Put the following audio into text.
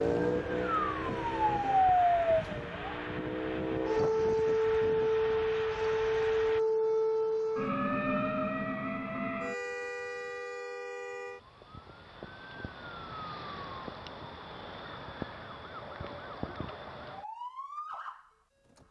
(no speech)